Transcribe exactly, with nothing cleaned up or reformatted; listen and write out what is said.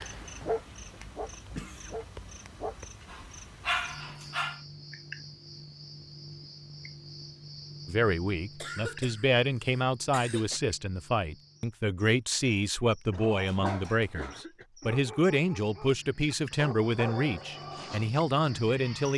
Very weak, left his bed and came outside to assist in the fight. The great sea swept the boy among the breakers, but his good angel pushed a piece of timber within reach, and he held on to it until he